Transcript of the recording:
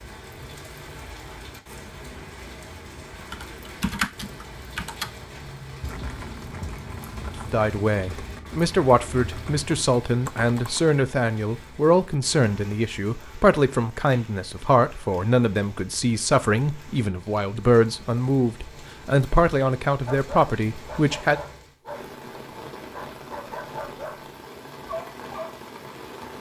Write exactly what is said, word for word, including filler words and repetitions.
Died away. Mister Watford, Mister Sultan, and Sir Nathaniel were all concerned in the issue, partly from kindness of heart, for none of them could see suffering, even of wild birds, unmoved, and partly on account of their property, which had